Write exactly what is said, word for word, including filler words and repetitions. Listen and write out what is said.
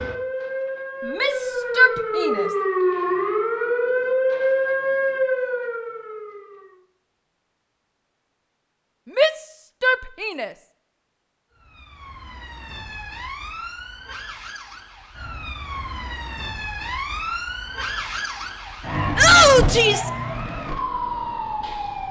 Mister Penis. Mister Penis. Oh, jeez.